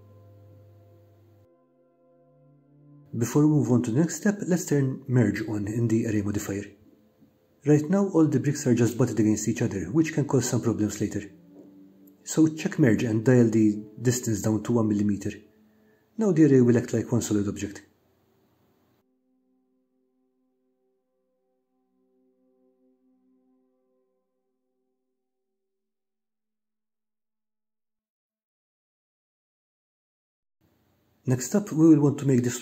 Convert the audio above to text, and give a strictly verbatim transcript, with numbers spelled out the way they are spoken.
Before we move on to the next step, let's turn merge on in the array modifier. Right now all the bricks are just butted against each other, which can cause some problems later. So check merge and dial the distance down to one millimeter. Now the array will act like one solid object. Next up, we will want to make this